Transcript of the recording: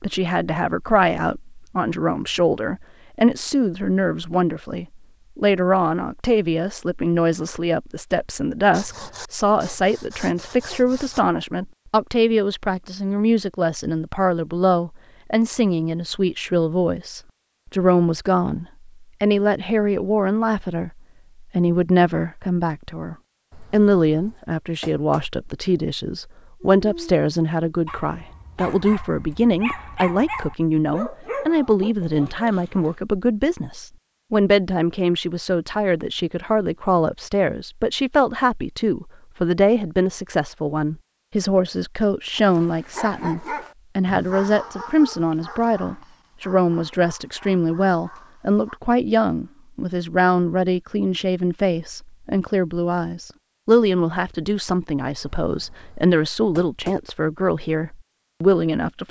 that she had to have her cry out on Jerome's shoulder, and it soothed her nerves wonderfully. Later on, Octavia, slipping noiselessly up the steps in the dusk, saw a sight that transfixed her with astonishment. Octavia was practicing her music lesson in the parlor below, and singing in a sweet, shrill voice. Jerome was gone, and he let Harriet Warren laugh at her, and he would never come back to her. And Lillian, after she had washed up the tea dishes, went upstairs and had a good cry. That will do for a beginning. I like cooking, you know, and I believe that in time I can work up a good business. When bedtime came, she was so tired that she could hardly crawl upstairs, but she felt happy, too, for the day had been a successful one. His horse's coat shone like satin, and had rosettes of crimson on his bridle. Jerome was dressed extremely well, and looked quite young, with his round, ruddy, clean-shaven face, and clear blue eyes. Lillian will have to do something, I suppose, and there is so little chance for a girl here. Willing enough to